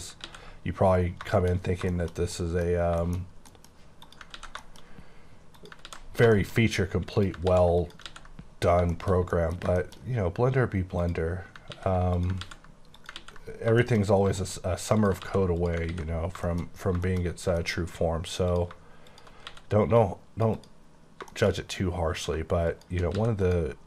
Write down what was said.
You probably come in thinking that this is a very feature complete, well done program, but you know, Blender be Blender. Everything's always a summer of code away, you know, from being its true form. So don't judge it too harshly. But you know, one of the